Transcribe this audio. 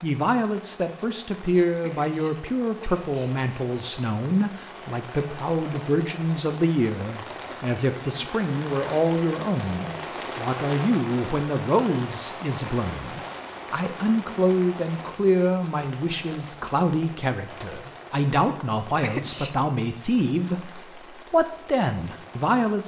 Ye violets that first appear By your pure purple mantles known, Like the proud virgins of the year, As if the spring were all your own, What are you when the rose is blown? I unclothe and clear my wishes' cloudy character. I doubt na whiles but thou may thieve. What then? Violets